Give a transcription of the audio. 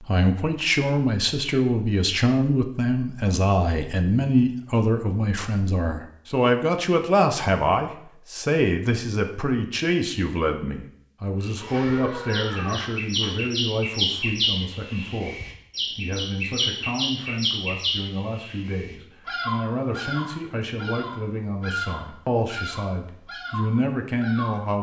I am quite sure my sister will be as charmed with them as I and many other of my friends are. So I've got you at last, have I? Say, this is a pretty chase you've led me. I was escorted upstairs and ushered into a very delightful suite on the second floor. He has been such a kind friend to us during the last few days, and I rather fancy I shall like living on this side. Paul, she sighed, you never can know how